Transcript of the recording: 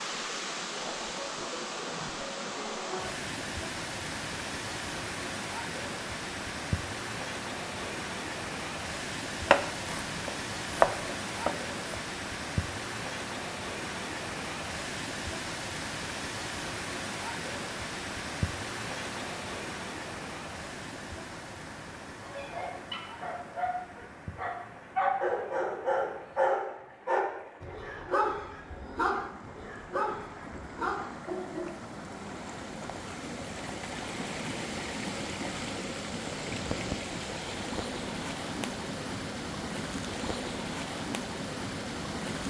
(no speech)